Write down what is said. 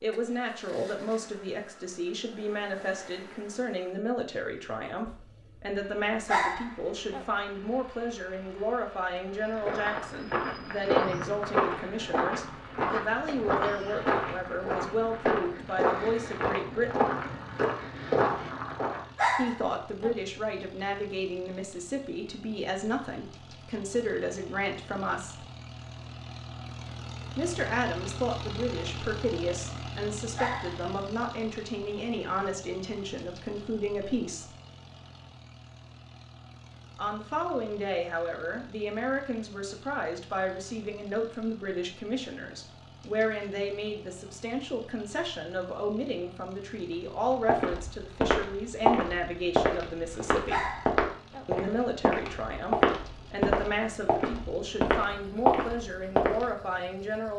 It was natural that most of the ecstasy should be manifested concerning the military triumph, and that the mass of the people should find more pleasure in glorifying General Jackson than in exalting the commissioners. The value of their work, however, was well proved by the voice of Great Britain. He thought the British right of navigating the Mississippi to be as nothing, considered as a grant from us. Mr. Adams thought the British perfidious, and suspected them of not entertaining any honest intention of concluding a peace. On the following day, however, the Americans were surprised by receiving a note from the British commissioners, wherein they made the substantial concession of omitting from the treaty all reference to the fisheries and the navigation of the Mississippi, in the military triumph, and that the mass of the people should find more pleasure in glorifying General